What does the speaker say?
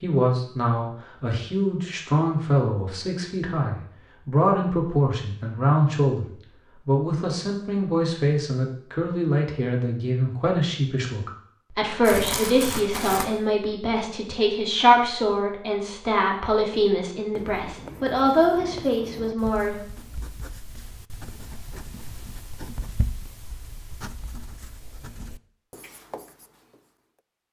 He was now a huge, strong fellow of 6 feet high, broad in proportion and round-shouldered, but with a simpering boy's face and a curly light hair that gave him quite a sheepish look. At first, Odysseus thought it might be best to take his sharp sword and stab Polyphemus in the breast. But although his face was marred,